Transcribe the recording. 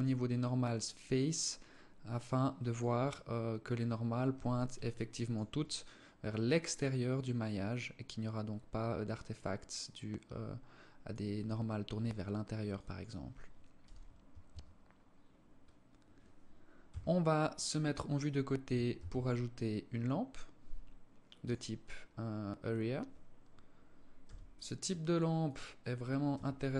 au niveau des normals face afin de voir que les normales pointent effectivement toutes vers l'extérieur du maillage et qu'il n'y aura donc pas d'artefacts dus à des normales tournées vers l'intérieur par exemple. On va se mettre en vue de côté pour ajouter une lampe de type area. Ce type de lampe est vraiment intéressant